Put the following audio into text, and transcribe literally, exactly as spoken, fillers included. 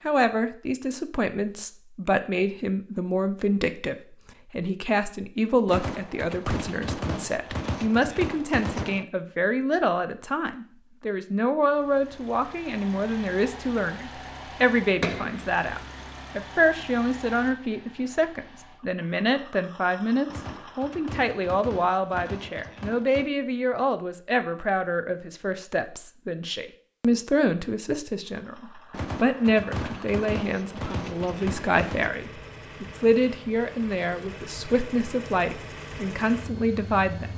However, these disappointments but made him the more vindictive, and he cast an evil look at the other prisoners and said, "You must be content to gain a very little at a time. There is no royal road to walking any more than there is to learning. Every baby finds that out. At first she only stood on her feet a few seconds, then a minute, then five minutes, holding tightly all the while by the chair. No baby of a year old was ever prouder of his first steps than she." Is thrown to assist his general, but never could they lay hands upon the lovely Sky Fairy, who flitted here and there with the swiftness of light, and constantly defied them.